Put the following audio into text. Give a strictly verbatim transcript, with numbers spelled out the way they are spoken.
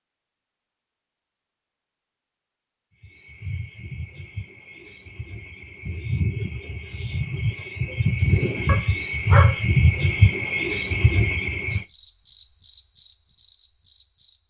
(no speech)